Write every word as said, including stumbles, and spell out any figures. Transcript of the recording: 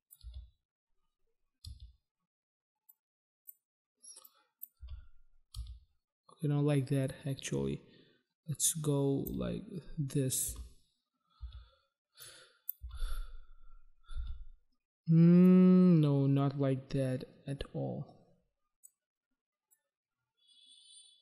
Okay, not like that actually. Let's go like this. Mm, no, not like that at all.